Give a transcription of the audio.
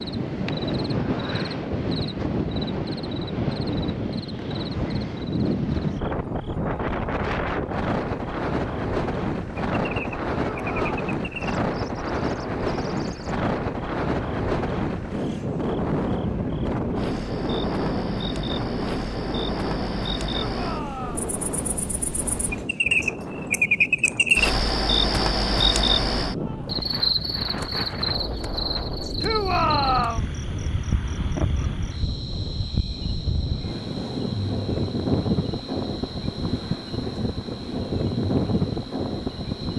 (no speech)